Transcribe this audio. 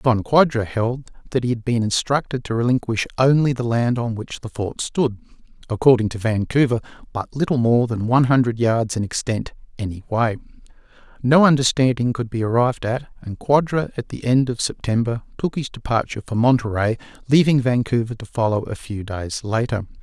Von Quadra held that he had been instructed to relinquish only the land on which the fort stood, according to Vancouver, but little more than 100 yards in extent anyway. No understanding could be arrived at, and Quadra at the end of September took his departure for Monterey, leaving Vancouver to follow a few days later.